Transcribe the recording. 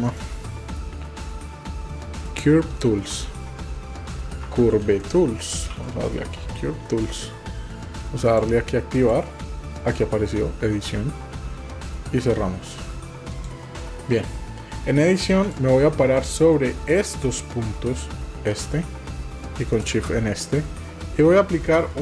Curve Tools. Curve Tools. Vamos a darle aquí. Curve Tools. Vamos a darle aquí a activar. Aquí apareció edición. Y cerramos. Bien. En edición me voy a parar sobre estos puntos. Y con Shift en este. Y voy a aplicar